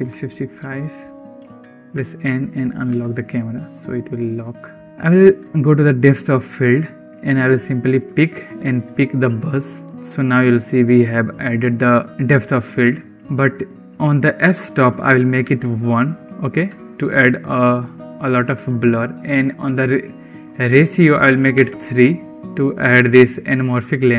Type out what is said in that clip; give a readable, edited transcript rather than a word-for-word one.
55, press N and unlock the camera, so it will lock. I will go to the depth of field and I will simply pick the buzz. So now you'll see we have added the depth of field, but on the f-stop I will make it 1, okay, to add a lot of blur, and on the ratio I will make it 3 to add this anamorphic lens.